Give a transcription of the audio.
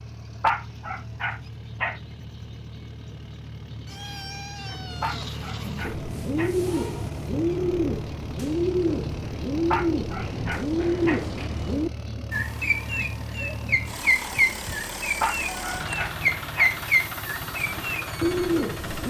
(no speech)